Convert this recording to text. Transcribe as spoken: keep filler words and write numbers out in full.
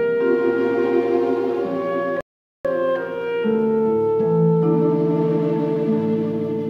(no speech)